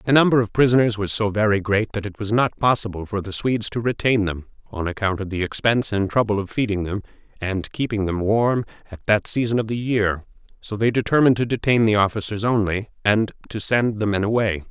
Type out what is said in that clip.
The number of prisoners was so very great that it was not possible for the Swedes to retain them, on account of the expense and trouble of feeding them, and keeping them warm at that season of the year, so they determined to detain the officers only, and to send the men away.